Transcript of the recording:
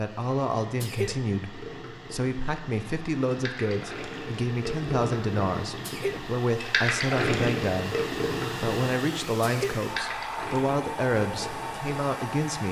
that Ala al-Din continued. So he packed me 50 loads of goods and gave me 10,000 dinars, wherewith I set out for Baghdad. But when I reached the lion's copse, the wild Arabs came out against me